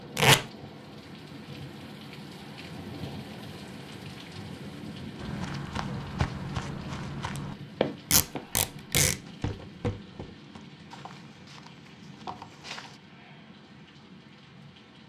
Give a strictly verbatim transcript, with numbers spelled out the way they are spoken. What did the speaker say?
(no speech)